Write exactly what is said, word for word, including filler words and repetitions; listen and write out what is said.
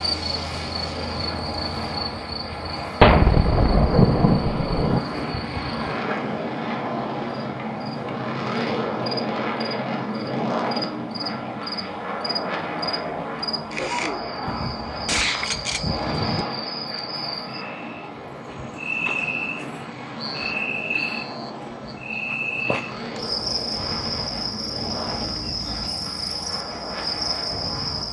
(no speech)